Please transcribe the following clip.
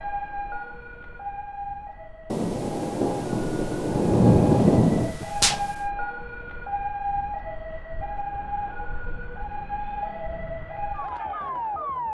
(no speech)